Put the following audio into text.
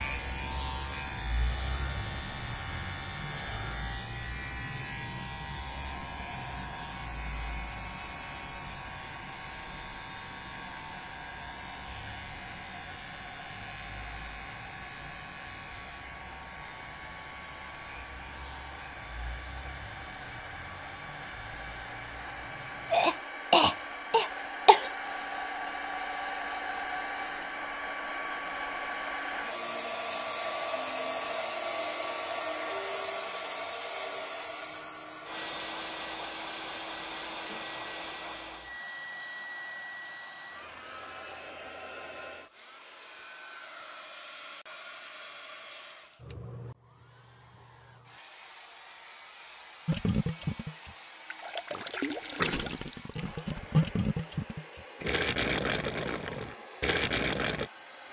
(no speech)